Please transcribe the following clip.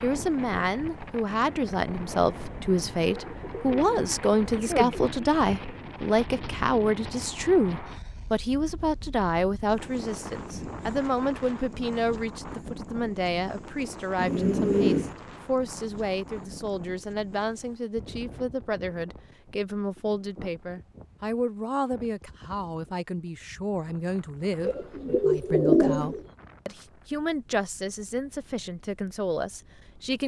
There was a man who had resigned himself to his fate, who was going to the scaffold to die. Like a coward, it is true. But he was about to die without resistance. At the moment when Peppino reached the foot of the Mandea, a priest arrived in some haste, forced his way through the soldiers, and advancing to the chief of the Brotherhood, gave him a folded paper. I would rather be a cow if I can be sure I'm going to live, my brindle cow. But human justice is insufficient to console us. She can